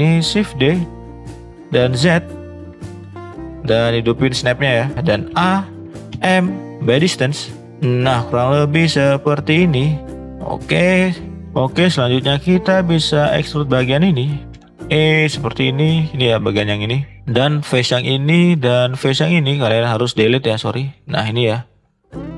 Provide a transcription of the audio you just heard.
Ini Shift D dan Z dan hidupin snapnya ya, dan A, M, by distance. Nah, kurang lebih seperti ini. Oke, selanjutnya kita bisa extrude bagian ini. Seperti ini ya bagian yang ini. Dan face yang ini dan face yang ini kalian harus delete ya, sorry. Nah, ini ya.